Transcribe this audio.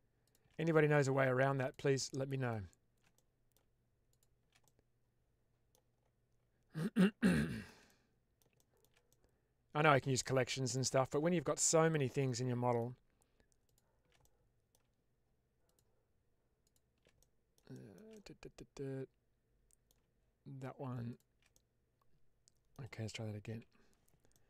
Anybody knows a way around that, please let me know. I know I can use collections and stuff, but when you've got so many things in your model, that one. Okay, let's try that again.